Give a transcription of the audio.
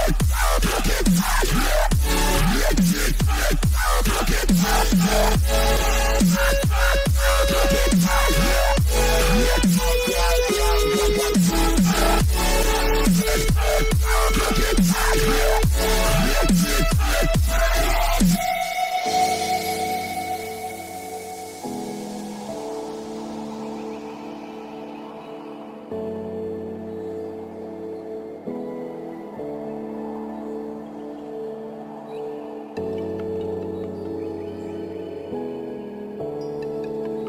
(no speech)